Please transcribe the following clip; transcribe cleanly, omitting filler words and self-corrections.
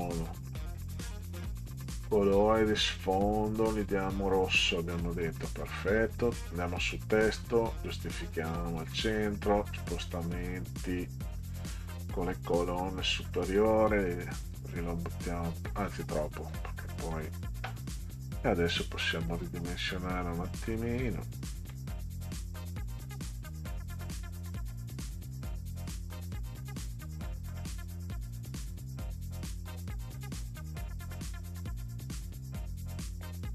colore di sfondo gli diamo rosso, abbiamo detto, perfetto. Andiamo su testo, giustifichiamo al centro, spostamenti con le colonne superiori, lo buttiamo, anzi troppo, perché poi, e adesso possiamo ridimensionare un attimino.